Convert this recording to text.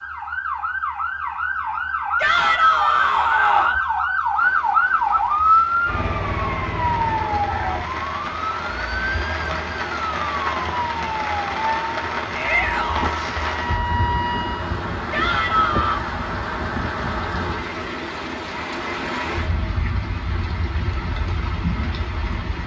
(no speech)